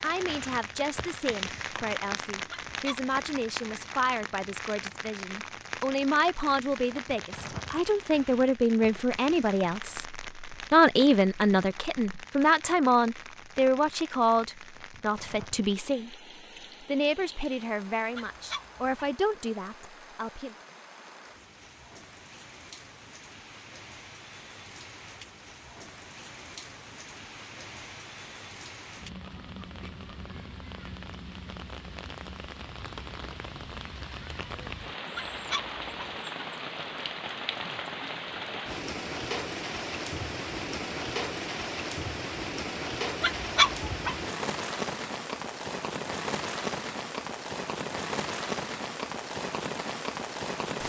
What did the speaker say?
I mean to have just the same, cried Elsie, whose imagination was fired by this gorgeous vision. Only my pond will be the biggest. I don't think there would have been room for anybody else. Not even another kitten. From that time on, they were what she called not fit to be seen. The neighbours pitied her very much. Or if I don't do that, I'll puke.